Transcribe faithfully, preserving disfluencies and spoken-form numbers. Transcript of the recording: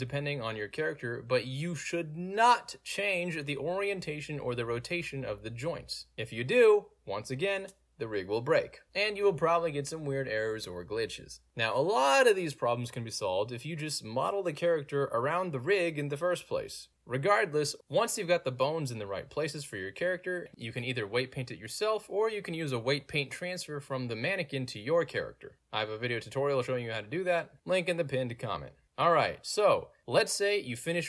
depending on your character, but you should not change the orientation or the rotation of the joints. If you do, once again, the rig will break, and you will probably get some weird errors or glitches. Now, a lot of these problems can be solved if you just model the character around the rig in the first place. Regardless, once you've got the bones in the right places for your character, you can either weight paint it yourself, or you can use a weight paint transfer from the mannequin to your character. I have a video tutorial showing you how to do that, link in the pinned comment. Alright, so let's say you finish